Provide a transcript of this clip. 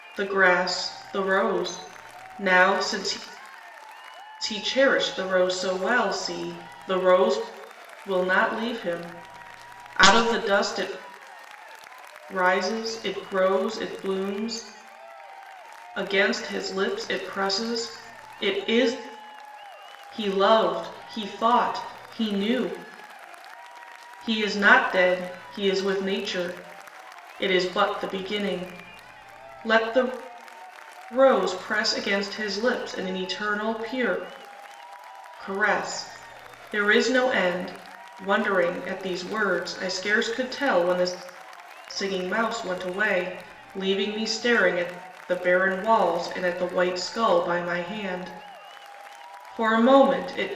the grass, the rose. Now, since he cherished the rose so well, see, the rose will not leave him. Out of the dust it rises, it grows, it blooms. Against his lips it presses. It is he loved, he thought, he knew. He is not dead, he is with nature. It is but the beginning. Let the rose press against his lips in an eternal, pure caress. There is no end. Wondering at these words, I scarce could tell when the singing mouse went away, leaving me staring at the barren walls and at the white skull by my hand. For a moment it